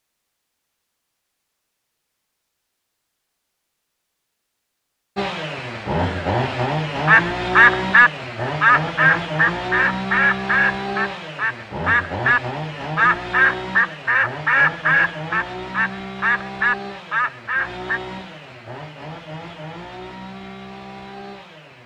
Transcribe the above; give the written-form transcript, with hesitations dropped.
(no speech)